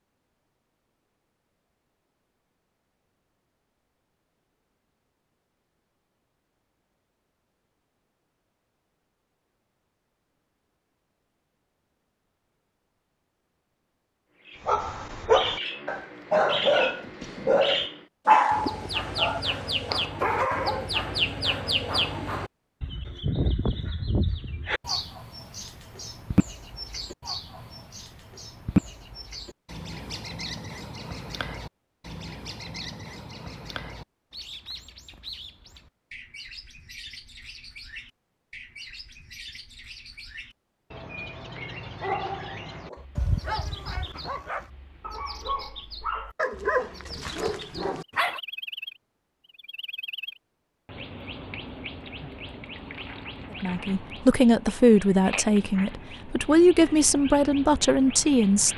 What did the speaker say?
Maggie, looking at the food without taking it. But will you give me some bread and butter and tea instead?